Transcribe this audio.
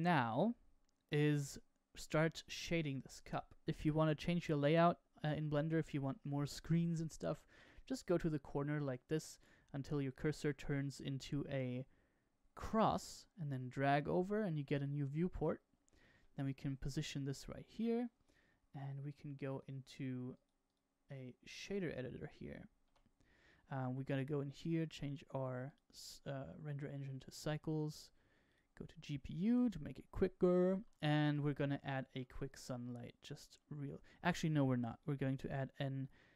now is start shading this cup. If you want to change your layout in Blender, if you want more screens and stuff, just go to the corner like this until your cursor turns into a cross, and then drag over and you get a new viewport. Then we can position this right here, and we can go into a shader editor here. We gotta go in here, change our render engine to cycles, go to GPU to make it quicker, and we're gonna add a quick sunlight, actually no we're not. We're going to add an